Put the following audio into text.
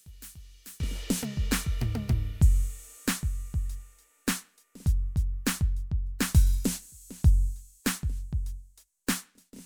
(no speech)